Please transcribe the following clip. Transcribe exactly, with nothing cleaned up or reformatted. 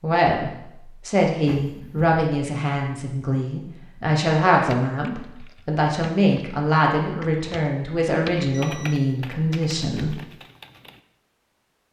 "Well," said he, rubbing his hands in glee, "I shall have the lamp, and I shall make Aladdin return to his original mean condition."